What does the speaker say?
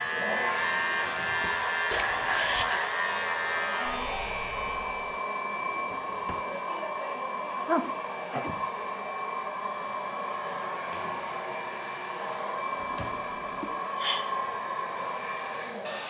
(no speech)